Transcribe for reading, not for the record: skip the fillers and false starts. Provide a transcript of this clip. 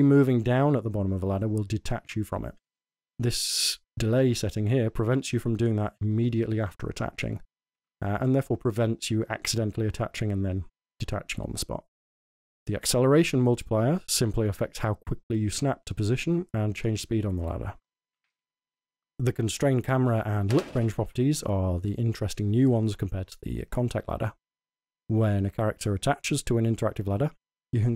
moving down at the bottom of a ladder will detach you from it. This delay setting here prevents you from doing that immediately after attaching, and therefore prevents you accidentally attaching and then detaching on the spot. The acceleration multiplier simply affects how quickly you snap to position and change speed on the ladder. The constrained camera and lip range properties are the interesting new ones compared to the contact ladder. When a character attaches to an interactive ladder, you can